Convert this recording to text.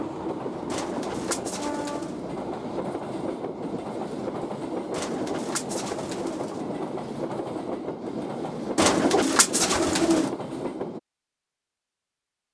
(no speech)